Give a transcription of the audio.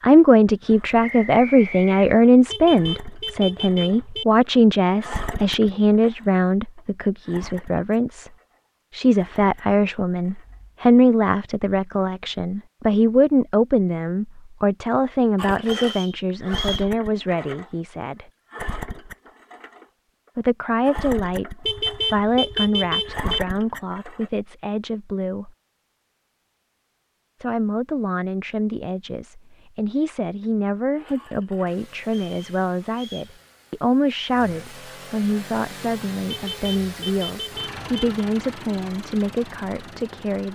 I'm going to keep track of everything I earn and spend, said Henry, watching Jess as she handed round the cookies with reverence. She's a fat Irishwoman. Henry laughed at the recollection, but he wouldn't open them or tell a thing about his adventures until dinner was ready, he said. With a cry of delight, Violet unwrapped the brown cloth with its edge of blue. So I mowed the lawn and trimmed the edges, and he said he never had a boy trim it as well as I did. He almost shouted when he thought suddenly of Benny's wheels. He began to plan to make a cart to carry